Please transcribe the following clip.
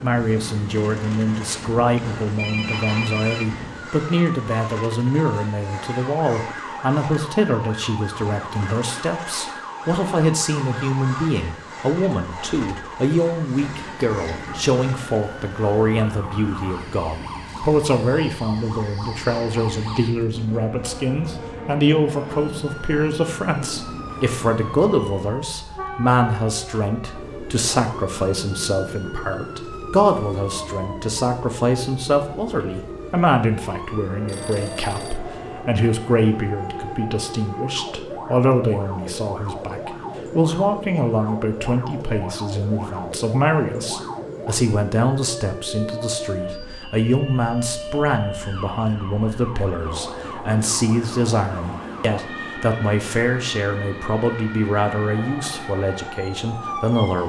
Marius endured an indescribable moment of anxiety, but near the bed there was a mirror nailed to the wall, and it was thither that she was directing her steps. What if I had seen a human being, a woman too, a young weak girl, showing forth the glory and the beauty of God? Poets are very fond of wearing the trousers of dealers in rabbit skins, and the overcoats of peers of France. If for the good of others, man has strength to sacrifice himself in part, God will have strength to sacrifice himself utterly. A man in fact wearing a grey cap, and whose grey beard could be distinguished, although they only saw his back, was walking along about 20 paces in advance of Marius. As he went down the steps into the street, a young man sprang from behind one of the pillars and seized his arm. Yet that my fair share may probably be rather a useful education than otherwise.